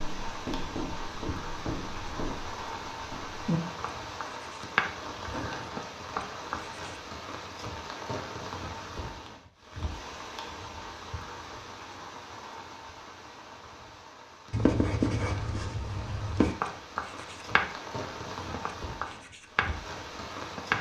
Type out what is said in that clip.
(no speech)